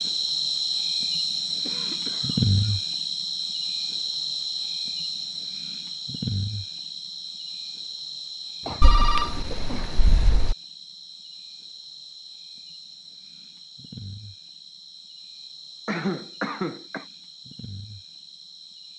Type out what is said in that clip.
(no speech)